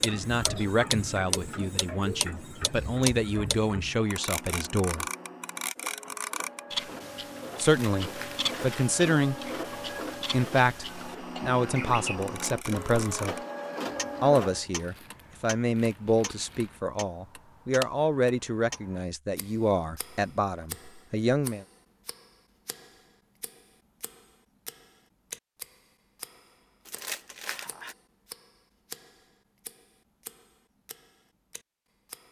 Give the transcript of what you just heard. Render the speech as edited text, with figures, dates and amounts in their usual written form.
It is not to be reconciled with you that he wants you, but only that you would go and show yourself at his door. Certainly, but considering, in fact, now it's impossible except in the presence of all of us here, if I may make bold to speak for all, we are all ready to recognize that you are, at bottom, a young man.